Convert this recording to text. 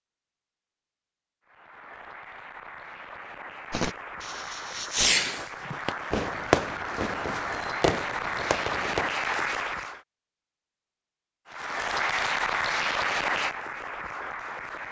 (no speech)